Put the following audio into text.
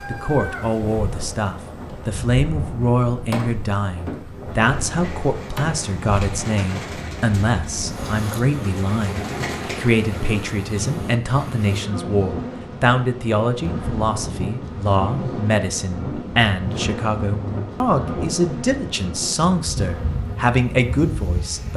The court all wore the stuff, the flame of royal anger dying. That's how court plaster got its name, unless I'm greatly lying. Created patriotism and taught the nation's war. Founded theology, philosophy, law, medicine, and Chicago. Frog is a diligent songster, having a good voice.